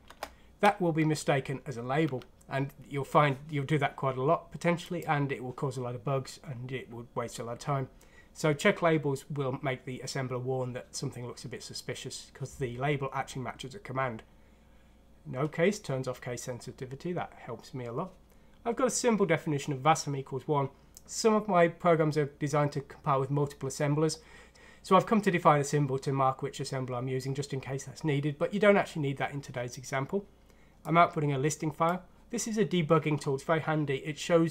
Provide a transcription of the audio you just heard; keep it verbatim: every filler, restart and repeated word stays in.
that will be mistaken as a label. And you'll find you'll do that quite a lot potentially, and it will cause a lot of bugs and it will waste a lot of time. So check labels will make the assembler warn that something looks a bit suspicious because the label actually matches a command. No case turns off case sensitivity. That helps me a lot. I've got a simple definition of vasm equals one. Some of my programs are designed to compile with multiple assemblers, so I've come to define a symbol to mark which assembler I'm using just in case that's needed, but you don't actually need that in today's example. I'm outputting a listing file. This is a debugging tool. It's very handy. It shows